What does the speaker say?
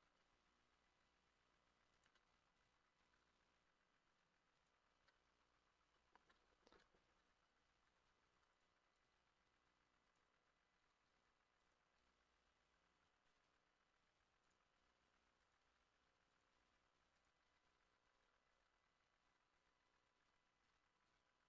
(no speech)